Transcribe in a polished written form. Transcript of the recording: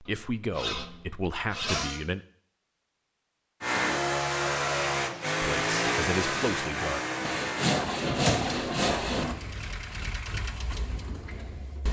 If we go, it will have to be in an place, as it is closely guarded.